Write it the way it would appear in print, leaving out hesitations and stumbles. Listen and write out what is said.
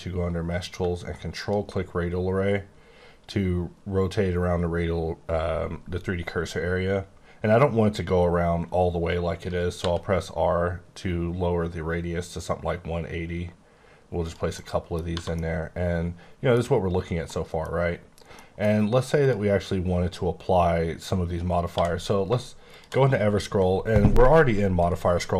to go under Mesh Tools and Control-click Radial Array to rotate around the radial, the 3D cursor area. And I don't want it to go around all the way like it is, so I'll press R to lower the radius to something like 180. We'll just place a couple of these in there, and this is what we're looking at so far, right? And let's say that we actually wanted to apply some of these modifiers. So let's go into Everscroll, and we're already in Modifier Scroll.